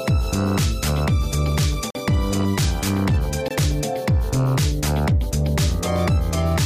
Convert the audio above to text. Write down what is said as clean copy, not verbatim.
(no speech)